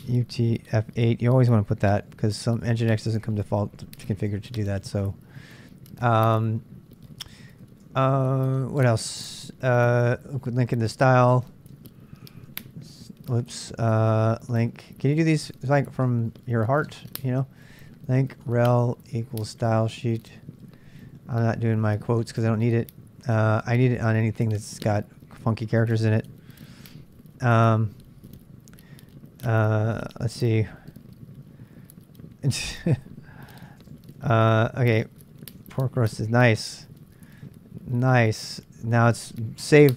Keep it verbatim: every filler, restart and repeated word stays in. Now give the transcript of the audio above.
U T F eight. You always want to put that because some Nginx doesn't come default configured to do that. So, um, uh, what else? Uh, link in the style. Whoops. Uh, link. Can you do these like from your heart? You know, link rel equals style sheet. I'm not doing my quotes because I don't need it. Uh, I need it on anything that's got funky characters in it. Um. Uh, let's see. uh, okay. Pork roast is nice. Nice. Now it's saved